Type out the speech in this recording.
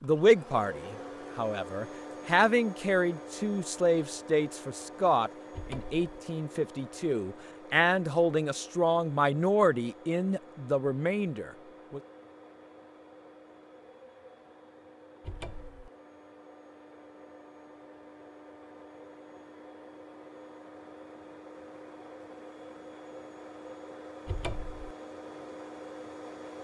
The Whig Party, however, having carried 2 slave states for Scott in 1852 and holding a strong minority in the remainder,